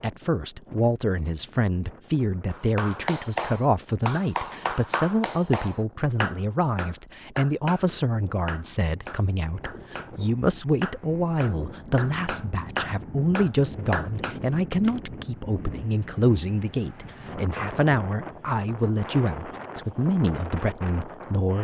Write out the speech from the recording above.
At first, Walter and his friend feared that their retreat was cut off for the night, but several other people presently arrived, and the officer on guard said, coming out, "You must wait a while. The last batch have only just gone, and I cannot keep opening and closing the gate. In half an hour, I will let you out." With many of the Breton, nor